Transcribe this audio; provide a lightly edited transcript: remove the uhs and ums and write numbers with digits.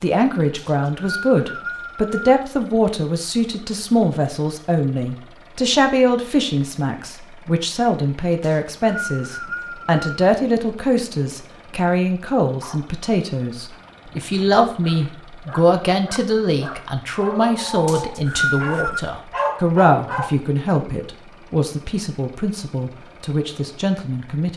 The anchorage ground was good, but the depth of water was suited to small vessels only, to shabby old fishing smacks, which seldom paid their expenses, and to dirty little coasters carrying coals and potatoes. If you love me, go again to the lake and throw my sword into the water. Hurrah, if you can help it, was the peaceable principle to which this gentleman committed